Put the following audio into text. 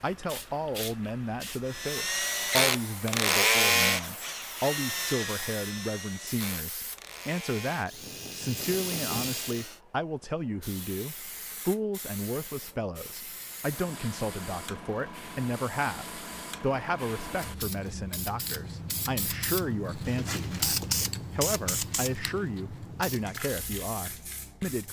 I tell all old men that to their face. All these venerable old men, all these silver-haired and reverend seniors. Answer that. Sincerely and honestly, I will tell you who do. Fools and worthless fellows. I don't consult a doctor for it, and never have. Though I have a respect for medicine and doctors, I am sure you are fancying that. However, I assure you, I do not care if you are. Limited